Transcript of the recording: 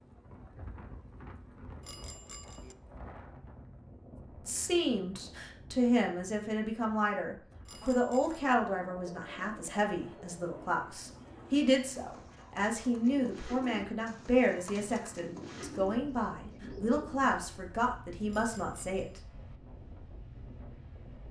Seemed to him as if it had become lighter, for the old cattle driver was not half as heavy as little Klaus. He did so, as he knew the poor man could not bear to see a sexton going by. Little Klaus forgot that he must not say it.